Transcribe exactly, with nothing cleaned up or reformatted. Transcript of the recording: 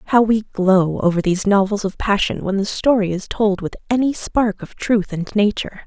How we glow over these novels of passion when the story is told with any spark of truth and nature.